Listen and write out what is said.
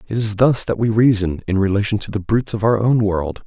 It is thus that we reason in relation to the brutes of our own world.